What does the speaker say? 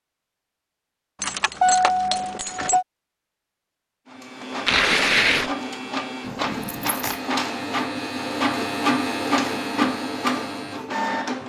(no speech)